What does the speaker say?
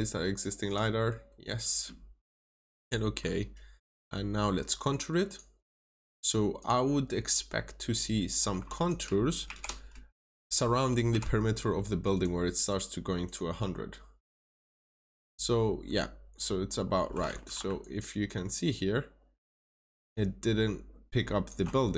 Is that existing LiDAR? Yes. And okay. And now let's contour it. So I would expect to see some contours surrounding the perimeter of the building where it starts to going to 100. So yeah, so it's about right. So if you can see here, it didn't pick up the building.